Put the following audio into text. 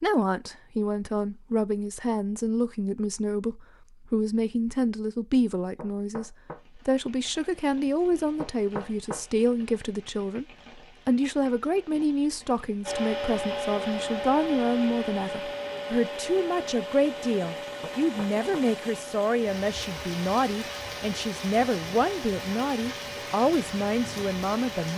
"Now what?" he went on, rubbing his hands and looking at Miss Noble, who was making tender little beaver-like noises. "There shall be sugar candy always on the table for you to steal and give to the children, and you shall have a great many new stockings to make presents of, and you shall darn your own more than ever." "Her too much a great deal. You'd never make her sorry unless she'd be naughty, and she's never one bit naughty. Always minds you and Mama the